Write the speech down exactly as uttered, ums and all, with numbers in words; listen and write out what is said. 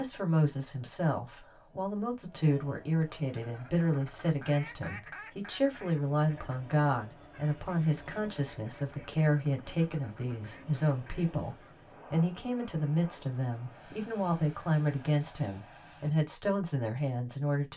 As for Moses himself, while the multitude were irritated and bitterly set against him, he cheerfully relied upon God, and upon his consciousness of the care he had taken of these his own people. And he came into the midst of them, even while they clamored against him, and had stones in their hands in order to